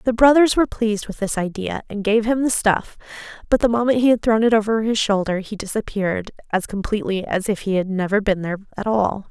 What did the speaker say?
The brothers were pleased with this idea and gave him the stuff, but the moment he had thrown it over his shoulder, he disappeared as completely as if he had never been there at all.